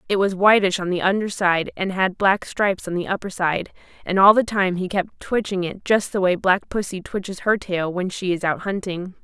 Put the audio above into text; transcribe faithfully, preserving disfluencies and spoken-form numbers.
It was whitish on the underside and had black stripes on the upper side, and all the time he kept twitching it just the way Black Pussy twitches her tail when she is out hunting.